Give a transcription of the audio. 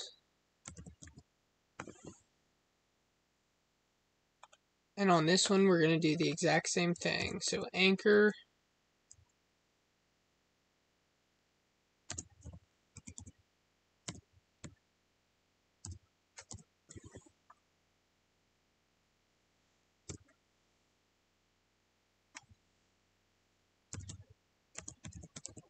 And on this one, we're going to do the exact same thing. So anchor,